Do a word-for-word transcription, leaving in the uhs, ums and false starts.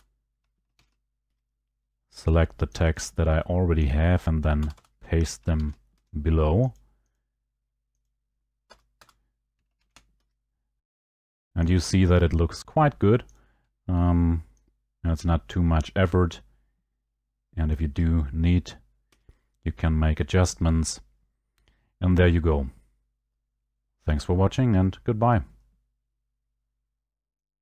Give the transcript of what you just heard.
select the text that I already have and then paste them below. And you see that it looks quite good. Um, it's not too much effort. And if you do need, you can make adjustments. And there you go. Thanks for watching and goodbye.